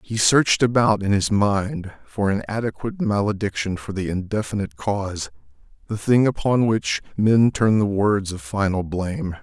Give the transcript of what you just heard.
He searched about in his mind for an adequate malediction for the indefinite cause, the thing upon which men turn the words of final blame.